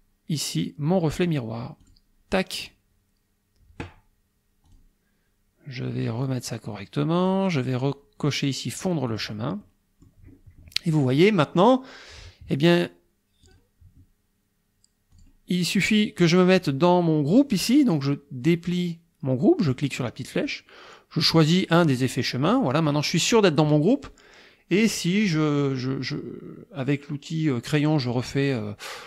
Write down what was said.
ici mon reflet miroir. Tac. Je vais remettre ça correctement. Je vais recocher ici fondre le chemin. Et vous voyez maintenant, eh bien, il suffit que je me mette dans mon groupe ici. Donc je déplie mon groupe, je clique sur la petite flèche. Je choisis un des effets chemin. Voilà, maintenant je suis sûr d'être dans mon groupe. Et si avec l'outil crayon, je refais